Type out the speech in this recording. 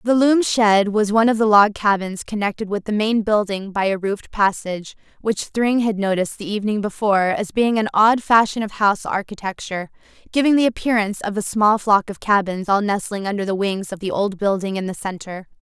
The loom shed was one of the log cabins connected with the main building by a roofed passage, which Thring had noticed the evening before as being an odd fashion of house architecture, giving the appearance of a small flock of cabins all nestling under the wings of the old building in the center.